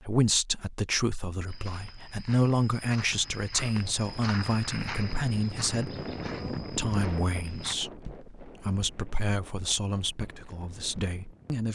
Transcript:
I winced at the truth of the reply, and no longer anxious to retain so uninviting a companion, he said, "Time wanes. I must prepare for the solemn spectacle of this day, and if